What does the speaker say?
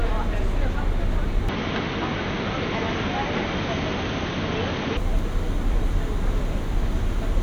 (no speech)